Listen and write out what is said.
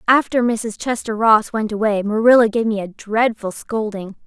After Mrs. Chester Ross went away, Marilla gave me a dreadful scolding.